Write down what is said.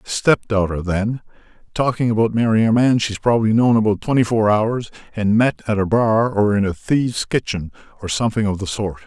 Stepdaughter, then. Talking about marrying a man she's probably known about 24 hours and met at a bar or in a thieves' kitchen or something of the sort.